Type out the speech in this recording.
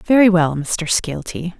Very well, Mr. Skeelty.